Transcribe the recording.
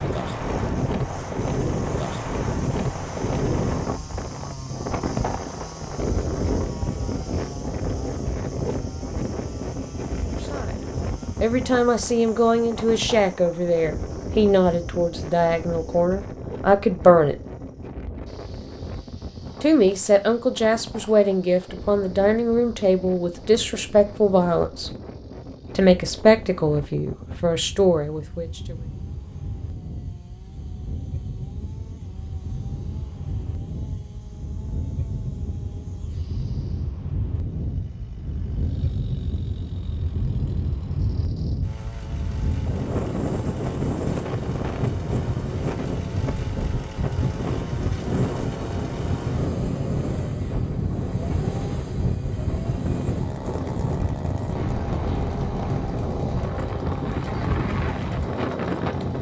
Side. Every time I see him going into his shack over there," he nodded towards the diagonal corner, "I could burn it." Toomey set Uncle Jasper's wedding gift upon the dining-room table with disrespectful violence. "To make a spectacle of you, for a story with which to..."